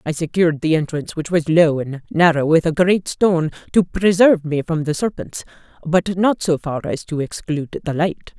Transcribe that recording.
I secured the entrance, which was low and narrow, with a great stone to preserve me from the serpents, but not so far as to exclude the light.